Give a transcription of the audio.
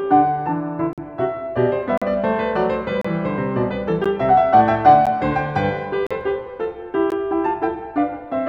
(no speech)